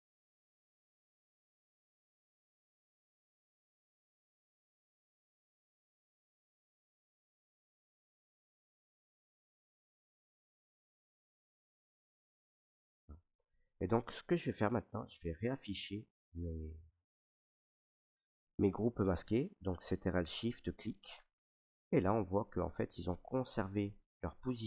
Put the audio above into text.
Et donc, ce que je vais faire maintenant, je vais réafficher mes groupes masqués. Donc, CTRL Shift, clic. Et là, on voit qu'en fait, ils ont conservé leur position